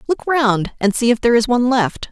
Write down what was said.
Look round and see if there is one left.